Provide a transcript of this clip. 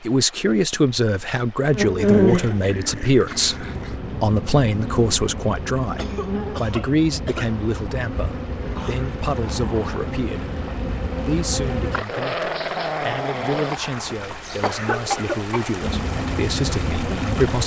It was curious to observe how gradually the water made its appearance. On the plain the course was quite dry. By degrees it became a little damper. Then puddles of water appeared. These soon became connected, and at Villa Vicencio there was a nice little rivulet, to be assisted me,